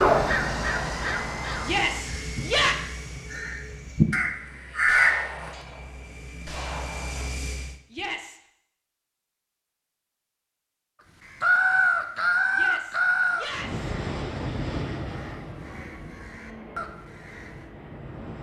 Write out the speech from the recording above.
(no speech)